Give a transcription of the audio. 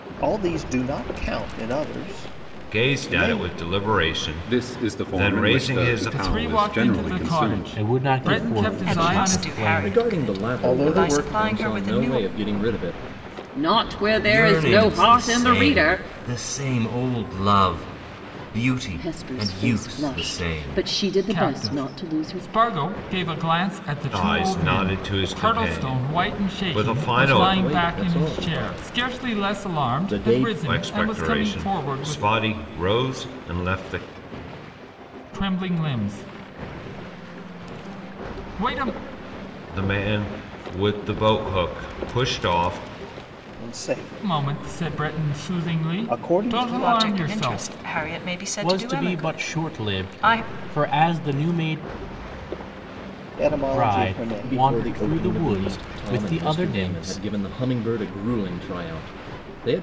All these do not count in others. Gazed at it with deliberation. This is the form then raising his town was generally consumed. I would not get forward. Regarding the latter, although the work saw no way of getting rid of it. Not where there is no heart in the reader. The same old love, beauty, and youth the same. But she did the best not to lose her. Spargo gave a glance at the two eyes nodded to his Curdlestone, white and shaky, was lying back in his chair, scarcely less alarmed, had risen and was coming forward with Spotty rose and left the trembling limbs. Wait a... The man with the boat hook pushed off. Safe. Moment, said Breton soothingly. According to the object of interest, Harriet may be said to be but short-lived. For as the new-made bride wandered through the woods with the other nymphs, had given the hummingbird a grueling tryout.